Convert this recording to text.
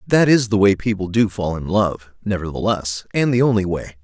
That is the way people do fall in love, nevertheless, and the only way.